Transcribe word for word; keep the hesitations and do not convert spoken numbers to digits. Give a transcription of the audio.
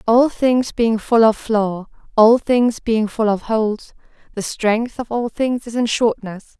All things being full of flaw, all things being full of holes, the strength of all things is in shortness,